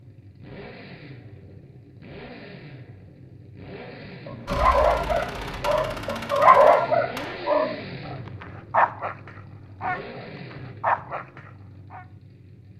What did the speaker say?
(no speech)